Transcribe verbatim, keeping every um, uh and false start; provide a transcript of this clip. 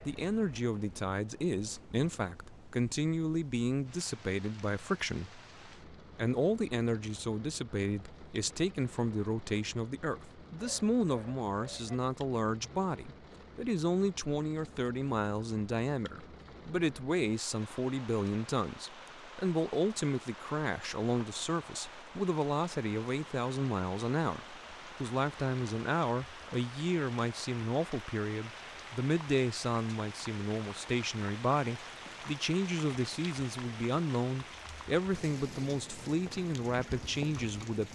The energy of the tides is, in fact, continually being dissipated by friction, and all the energy so dissipated is taken from the rotation of the Earth. This moon of Mars is not a large body. It is only twenty or thirty miles in diameter, but it weighs some forty billion tons, and will ultimately crash along the surface with a velocity of eight thousand miles an hour. Whose lifetime is an hour, a year might seem an awful period, the midday sun might seem a normal stationary body, the changes of the seasons would be unknown, everything but the most fleeting and rapid changes would appear